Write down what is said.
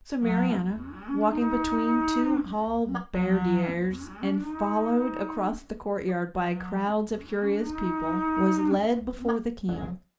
So Mariana, walking between two halberdiers and followed across the courtyard by crowds of curious people, was led before the king.